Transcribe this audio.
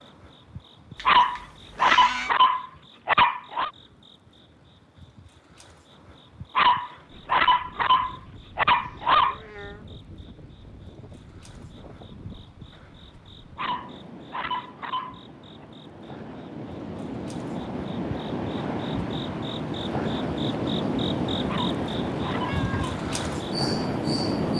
(no speech)